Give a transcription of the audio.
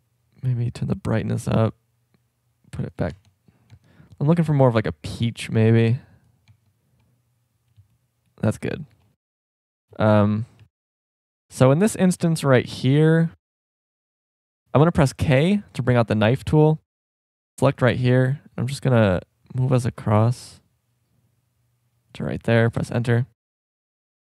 Maybe turn the brightness up, put it back. I'm looking for more of like a peach, maybe. That's good. So in this instance right here, I'm going to press K to bring out the knife tool. Select right here. I'm just going to move us across to right there. Press enter.